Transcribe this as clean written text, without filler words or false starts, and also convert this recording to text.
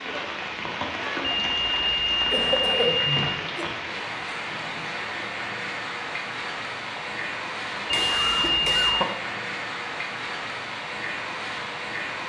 (no speech)